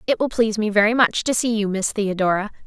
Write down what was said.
It will please me very much to see you, Miss Theodora.